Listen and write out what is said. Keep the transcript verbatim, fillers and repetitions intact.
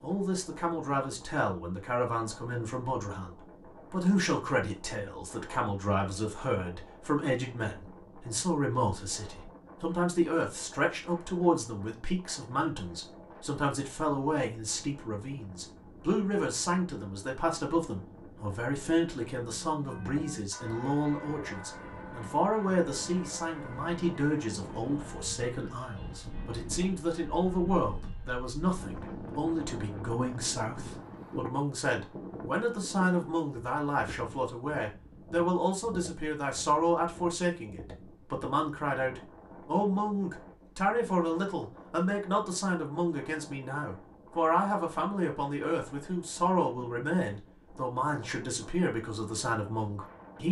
All this the camel drivers tell when the caravans come in from Bodrahan. But who shall credit tales that camel drivers have heard from aged men in so remote a city? Sometimes the earth stretched up towards them with peaks of mountains, sometimes it fell away in steep ravines. Blue rivers sang to them as they passed above them, or very faintly came the song of breezes in lone orchards, and far away the sea sang mighty dirges of old forsaken isles. But it seemed that in all the world there was nothing, only to be going south. But Mung said, "When at the sign of Mung thy life shall float away, there will also disappear thy sorrow at forsaking it." But the man cried out, "O Mung, tarry for a little, and make not the sign of Mung against me now, for I have a family upon the earth with whom sorrow will remain, though mine should disappear because of the sign of Mung."